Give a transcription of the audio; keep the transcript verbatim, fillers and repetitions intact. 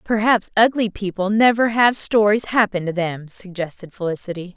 Perhaps ugly people never have stories happen to them, suggested Felicity.